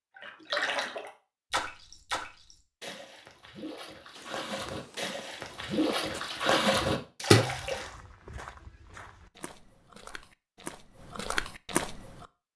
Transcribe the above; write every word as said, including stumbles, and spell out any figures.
(no speech)